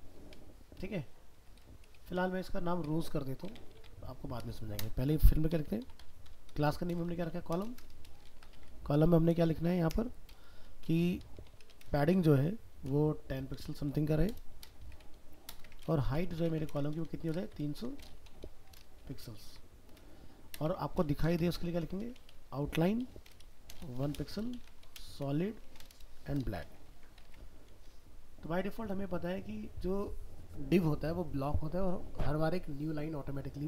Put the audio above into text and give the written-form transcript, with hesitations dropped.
ठीक है। फिलहाल मैं इसका नाम रोज कर देता हूँ, आपको बाद में समझाएंगे। पहले फिल्म में क्या लिखते हैं, क्लास का नेम हमने क्या रखा है, कॉलम। कॉलम में हमने क्या लिखना है यहाँ पर कि पैडिंग जो है वो 10 पिक्सल समथिंग का रहे, और हाइट जो है मेरे कॉलम की वो कितनी हो जाए, 300 पिक्सल्स। और आपको दिखाई दे उसके लिए क्या लिखेंगे, outline 1 pixel, solid and black. तो बाय डिफ़ॉल्ट हमें पता है कि जो डिव होता है वो ब्लॉक होता है और हर बार एक न्यू लाइन ऑटोमेटिकली